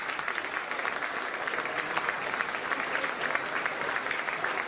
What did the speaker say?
(no speech)